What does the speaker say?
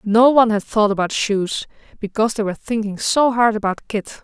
No one had thought about shoes, because they were thinking so hard about Kit.